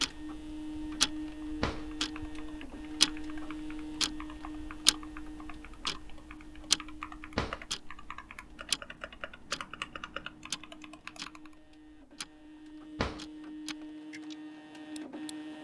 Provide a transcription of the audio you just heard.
(no speech)